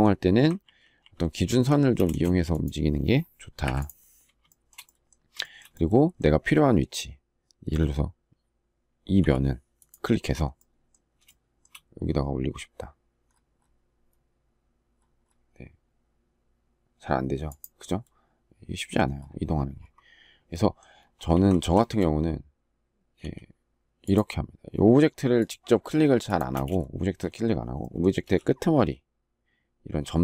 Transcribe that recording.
할 때는 어떤 기준선을 좀 이용해서 움직이는 게 좋다. 그리고 내가 필요한 위치, 예를 들어서 이 면을 클릭해서 여기다가 올리고 싶다. 네. 잘 안 되죠? 그죠? 이게 쉽지 않아요, 이동하는 게. 그래서 저 같은 경우는 이렇게 합니다. 이 오브젝트를 직접 클릭을 잘 안 하고, 오브젝트 클릭 안 하고, 오브젝트의 끄트머리, 이런 점